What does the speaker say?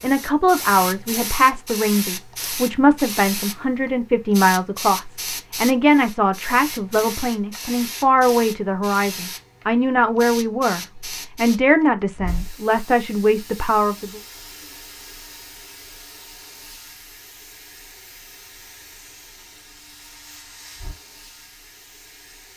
In a couple of hours we had passed the ranges, which must have been some 150 miles across, and again I saw a tract of level plain extending far away to the horizon. I knew not where we were, and dared not descend, lest I should waste the power of the boat.